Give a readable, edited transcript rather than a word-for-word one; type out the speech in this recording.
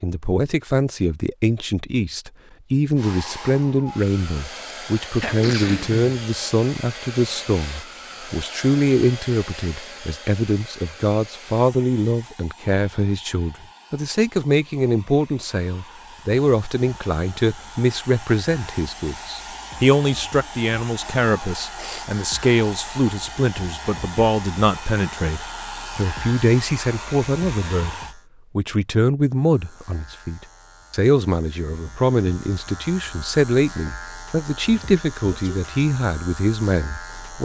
In the poetic fancy of the ancient East, even the resplendent rainbow, which proclaimed the return of the sun after the storm, was truly interpreted as evidence of God's fatherly love and care for his children. For the sake of making an important sale, they were often inclined to misrepresent his goods. He only struck the animal's carapace, and the scales flew to splinters, but the ball did not penetrate. For a few days he sent forth another bird, which returned with mud on its feet. The sales manager of a prominent institution said lately that the chief difficulty that he had with his men